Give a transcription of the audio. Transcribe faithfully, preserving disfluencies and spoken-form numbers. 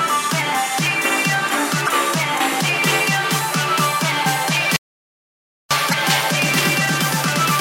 (no speech)